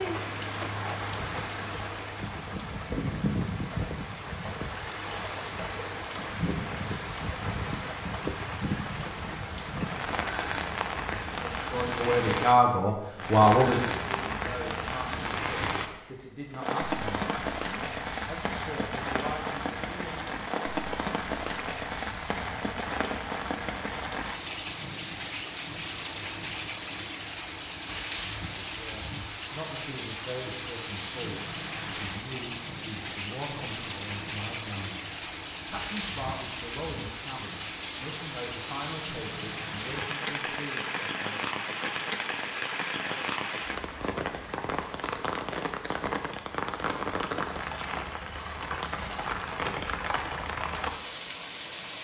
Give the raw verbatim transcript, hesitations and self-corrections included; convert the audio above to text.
Away the cargo while others that it did not ask me. Not that she was a favourite person to sleep, she's more comfortable in my mind. Captain Spark was below in the cabin, listening out the final cases and waiting for the field.